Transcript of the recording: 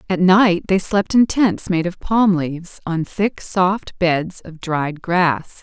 At night, they slept in tents made of palm leaves on thick, soft beds of dried grass.